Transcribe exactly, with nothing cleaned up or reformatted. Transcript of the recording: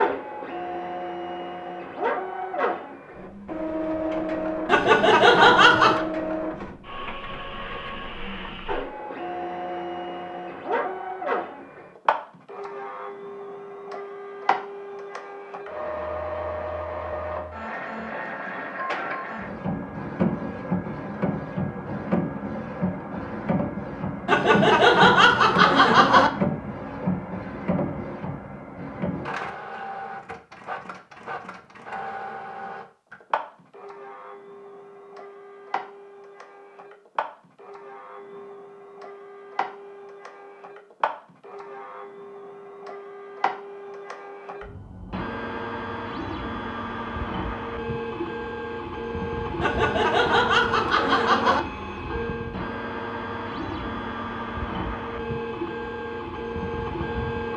(no speech)